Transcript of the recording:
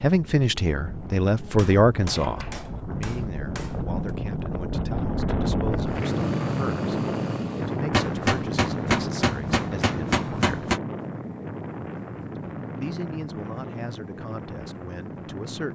Having finished here, they left for the Arkansas, remaining there while their captain went to Taos to dispose of their stock of furs, and to make such purchases of necessaries as they had required. These Indians will not hazard a contest when, to a certainty,